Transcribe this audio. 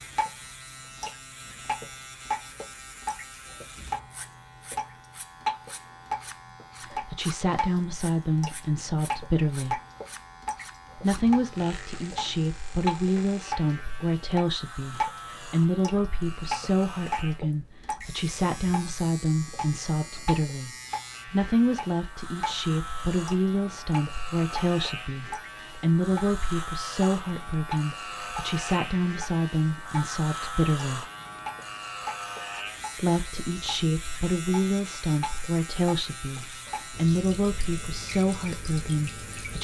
She sat down beside them and sobbed bitterly. Nothing was left to each sheep but a wee little stump where a tail should be, and little Bo Peep was so heartbroken that she sat down beside them and sobbed bitterly. Nothing was left to each sheep but a wee little stump where a tail should be, and little Bo Peep was so heartbroken that she sat down beside them and sobbed bitterly. Left to each sheep but a wee little stump where a tail should be, and little Bo Peep was so heartbroken